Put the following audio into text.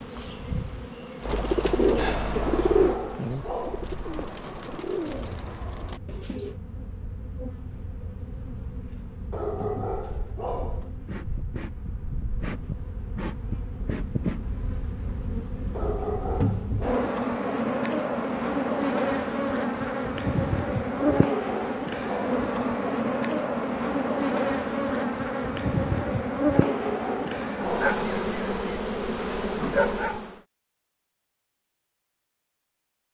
Mhm.